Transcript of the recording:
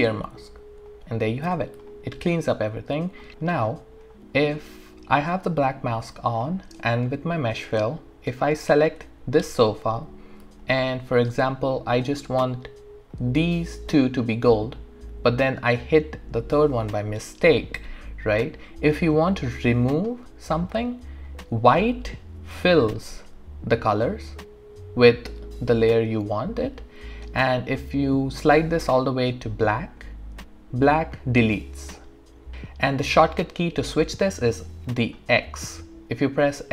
ear mask. And there you have it. It cleans up everything. Now, if I have the black mask on and with my mesh fill, if I select this sofa and for example, I just want these two to be gold, but then I hit the third one by mistake, right? If you want to remove something, white fills the colors with the layer you want it. And if you slide this all the way to black, black deletes. And the shortcut key to switch this is the X. If you press